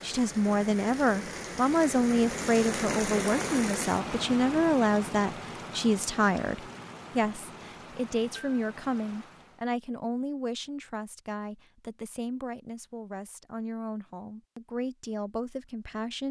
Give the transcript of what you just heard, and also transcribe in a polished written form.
She does more than ever. Mama is only afraid of her overworking herself, but she never allows that she is tired. Yes, it dates from your coming, and I can only wish and trust, Guy, that the same brightness will rest on your own home. A great deal, both of compassion